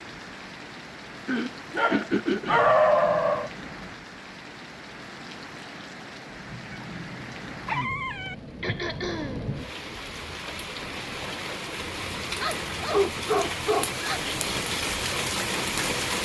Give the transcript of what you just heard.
(no speech)